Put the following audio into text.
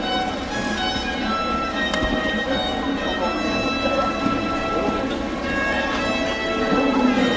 (no speech)